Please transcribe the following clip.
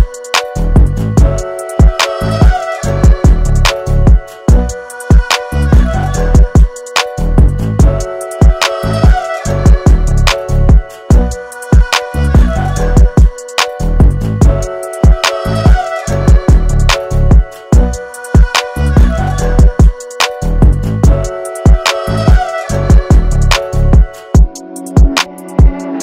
(no speech)